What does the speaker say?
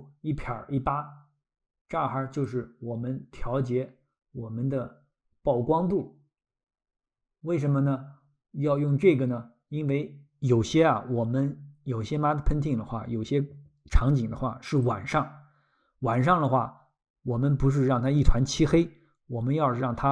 一撇一扒，这儿就是我们调节我们的曝光度。为什么呢？要用这个呢？因为有些我们有些 matte painting 的话，有些场景的话是晚上的话，我们不是让它一团漆黑，我们要是让它